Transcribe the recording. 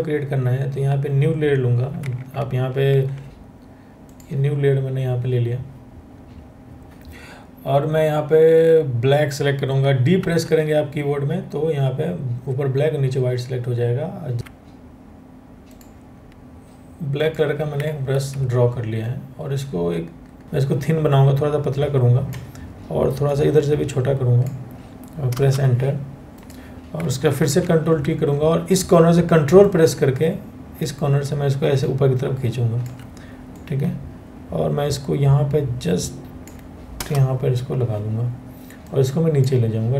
Create करना है तो यहाँ पे न्यू लेयर लूँगा। आप यहाँ पे न्यू लेयर मैंने यहाँ पे ले लिया और मैं यहाँ पे ब्लैक सेलेक्ट करूँगा। डी प्रेस करेंगे आप कीबोर्ड में तो यहाँ पे ऊपर ब्लैक और नीचे वाइट सेलेक्ट हो जाएगा। ब्लैक कलर का मैंने एक ब्रश ड्रॉ कर लिया है और मैं इसको थिन बनाऊँगा, थोड़ा सा पतला करूँगा और थोड़ा सा इधर से भी छोटा करूँगा और प्रेस एंटर और उसका फिर से कंट्रोल टी करूँगा और इस कॉर्नर से कंट्रोल प्रेस करके इस कॉर्नर से मैं इसको ऐसे ऊपर की तरफ खींचूँगा, ठीक है। और मैं इसको यहाँ पे जस्ट यहाँ पर इसको लगा दूँगा और इसको मैं नीचे ले जाऊँगा।